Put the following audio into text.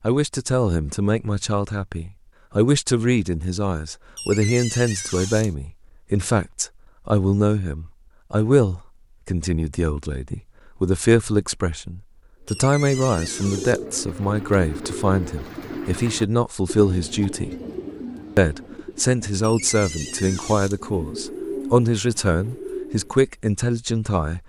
I wish to tell him to make my child happy. I wish to read in his eyes whether he intends to obey me. In fact, I will know him. I will, continued the old lady, with a fearful expression, that I may rise from the depths of my grave to find him, if he should not fulfill his duty. Dead sent his old servant to inquire the cause. On his return, his quick, intelligent eye